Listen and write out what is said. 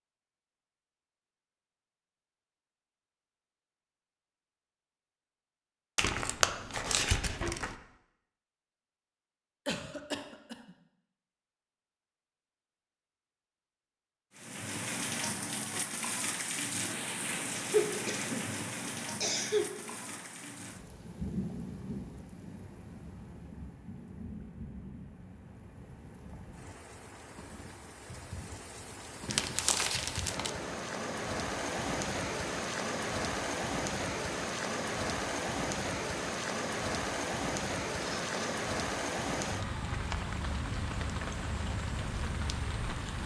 (no speech)